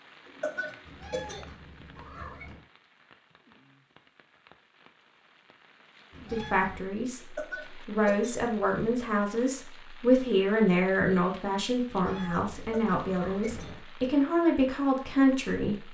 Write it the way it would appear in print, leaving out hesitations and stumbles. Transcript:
The factories, rows of workmen's houses, with here and there an old-fashioned farmhouse and outbuildings, it can hardly be called country.